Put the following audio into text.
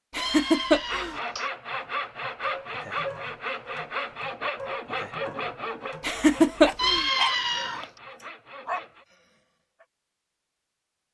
(no speech)